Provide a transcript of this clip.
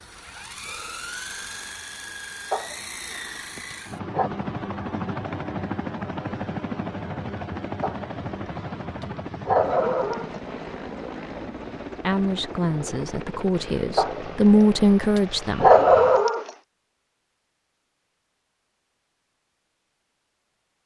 Amrish glances at the courtiers, the more to encourage them.